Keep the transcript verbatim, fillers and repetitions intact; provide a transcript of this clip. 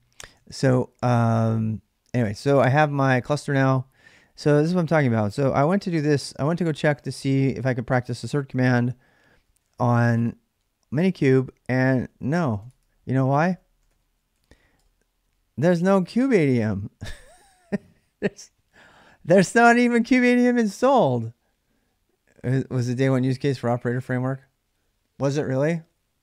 So um, anyway, so I have my cluster now. So this is what I'm talking about. So I went to do this. I went to go check to see if I could practice assert command on Minikube, and no. You know why? There's no CubeADM. there's, there's not even CubeADM installed. Was the day one use case for operator framework? Was it really?